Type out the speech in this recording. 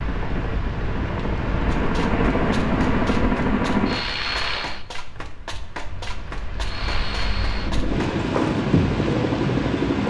(no speech)